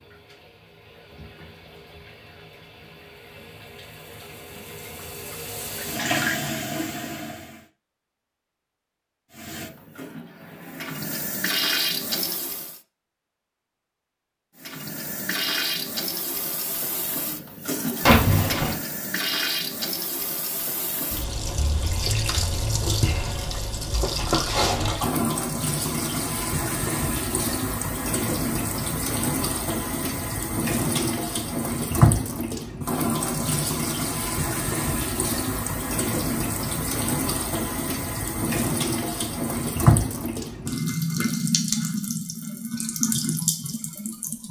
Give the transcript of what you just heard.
(no speech)